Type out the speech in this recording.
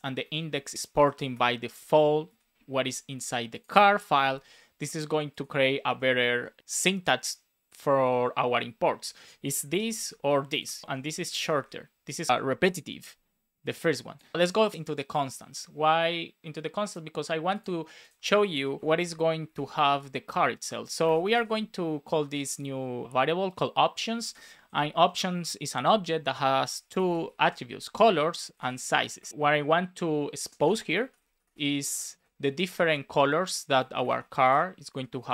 and the index exporting by default what is inside the car file, this is going to create a better syntax for our imports. Is this or this? And this is shorter. This is repetitive, the first one. Let's go into the constants. Why into the constant? Because I want to show you what is going to have the car itself. So we are going to call this new variable called options. And options is an object that has two attributes, colors and sizes. What I want to expose here is the different colors that our car is going to have.